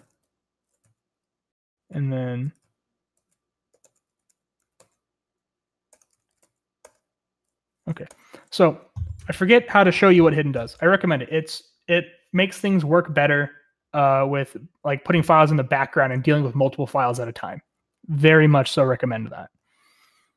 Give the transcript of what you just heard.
And then okay. So I forget how to show you what hidden does. I recommend it. It makes things work better with like putting files in the background and dealing with multiple files at a time. Very much so recommend that.